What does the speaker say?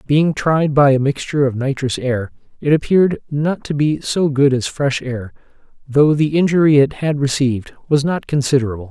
Being tried by a mixture of nitrous air, it appeared not to be so good as fresh air, though the injury it had received was not considerable.